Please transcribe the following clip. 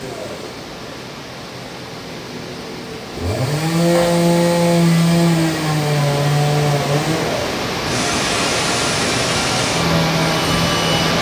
(no speech)